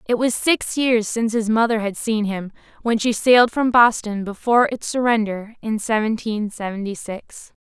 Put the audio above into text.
It was 6 years since his mother had seen him when she sailed from Boston before its surrender in 1776.